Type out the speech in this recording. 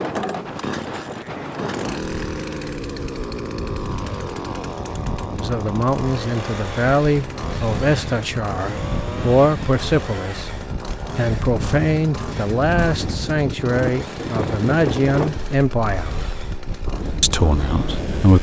Of the mountains into the valley of Estachar, or Persepolis, and profaned the last sanctuary of the Magian empire. Torn out, and